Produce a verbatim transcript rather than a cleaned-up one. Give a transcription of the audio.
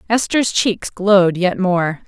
Esther's cheeks glowed yet more.